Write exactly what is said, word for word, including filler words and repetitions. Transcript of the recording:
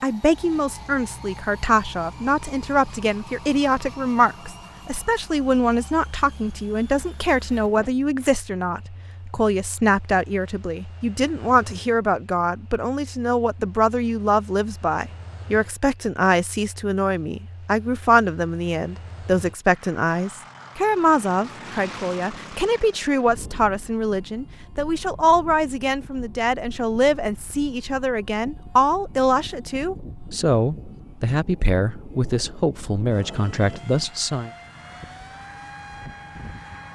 I beg you most earnestly, Kartashov, not to interrupt again with your idiotic remarks, especially when one is not talking to you and doesn't care to know whether you exist or not," Kolya snapped out irritably. "You didn't want to hear about God, but only to know what the brother you love lives by." Your expectant eyes ceased to annoy me. I grew fond of them in the end, those expectant eyes. "Karamazov," cried Kolya, "can it be true what's taught us in religion, that we shall all rise again from the dead and shall live and see each other again? All? Ilyusha too?" So, the happy pair, with this hopeful marriage contract thus signed,